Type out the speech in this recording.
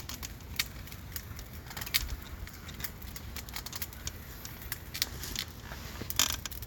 (no speech)